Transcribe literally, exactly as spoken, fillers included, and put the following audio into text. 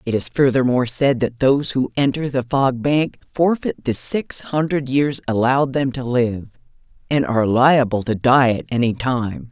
It is furthermore said that those who enter the fog bank forfeit the six hundred years allowed them to live and are liable to die at any time.